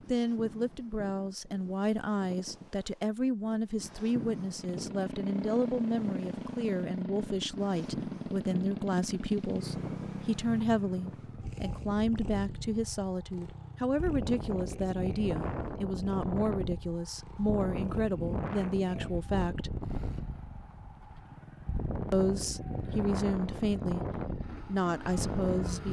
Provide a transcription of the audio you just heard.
Then, with lifted brows and wide eyes that to every one of his 3 witnesses left an indelible memory of clear and wolfish light within their glassy pupils, he turned heavily and climbed back to his solitude. However ridiculous that idea, it was not more ridiculous, more incredible than the actual fact. He resumed faintly. Not, I suppose,